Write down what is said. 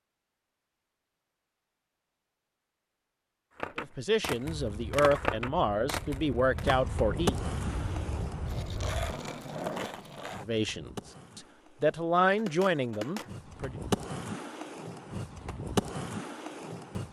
Positions of the Earth and Mars could be worked out for each. Observations that a line joining them